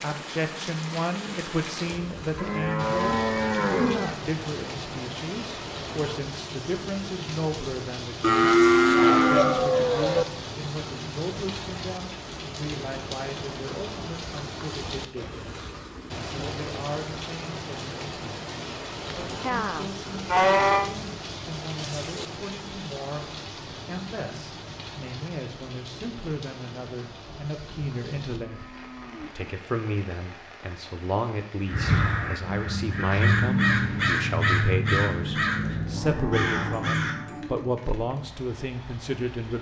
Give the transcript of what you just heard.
Objection 1. It would seem that angels do not differ in species, for since the difference is nobler than the truth, all things which agree in what is noblest in them agree likewise in their ultimate unprohibited difference. So they are the same thing. But Yeah. angels may differ from one another according to more and less, namely, as one is simpler than another and of keener intellect. Take it from me, then, and so long at least as I receive my income, you shall be paid yours. Separated from it, but what belongs to a thing considered in